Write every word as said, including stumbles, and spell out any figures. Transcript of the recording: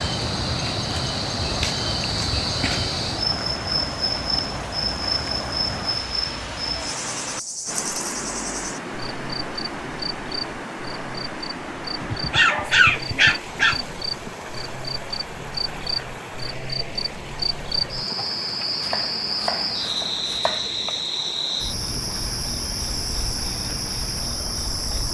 (no speech)